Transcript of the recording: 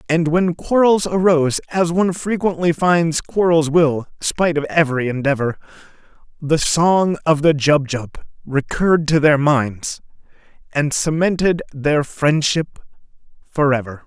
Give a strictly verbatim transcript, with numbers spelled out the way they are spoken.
And when quarrels arose, as one frequently finds quarrels will, spite of every endeavor, the song of the Jubjub recurred to their minds, and cemented their friendship forever.